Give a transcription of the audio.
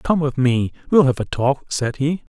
"Come with me, we'll have a talk," said he.